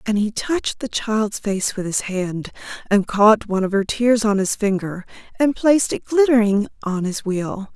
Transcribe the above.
And he touched the child's face with his hand, and caught one of her tears on his finger, and placed it glittering on his wheel.